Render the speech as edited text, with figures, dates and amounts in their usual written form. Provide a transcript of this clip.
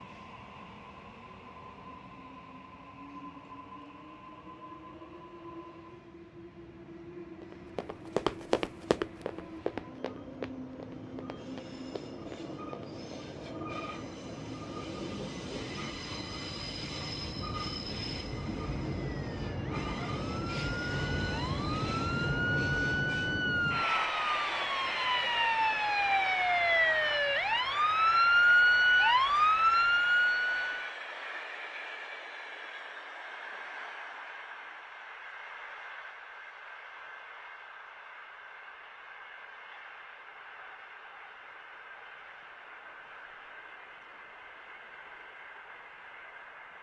(no speech)